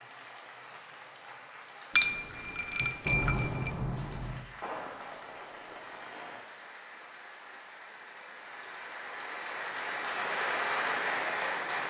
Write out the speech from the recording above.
(no speech)